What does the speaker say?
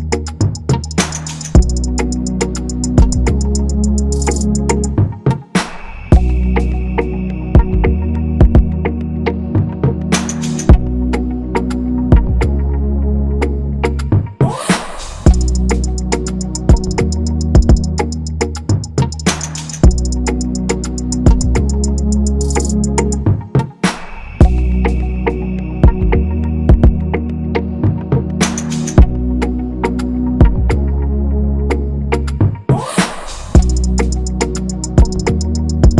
(no speech)